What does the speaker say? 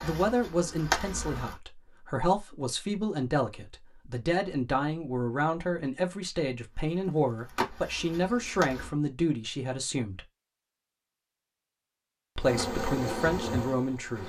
The weather was intensely hot. Her health was feeble and delicate. The dead and dying were around her in every stage of pain and horror, but she never shrank from the duty she had assumed. Place between the French and Roman troops.